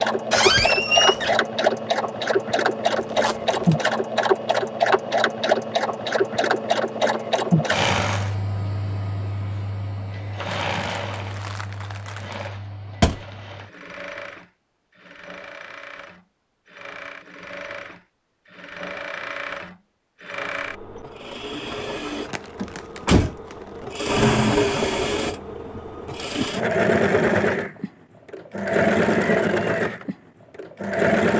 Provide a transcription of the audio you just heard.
(no speech)